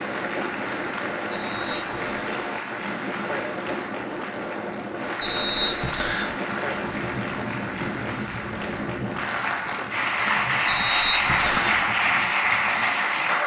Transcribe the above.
(no speech)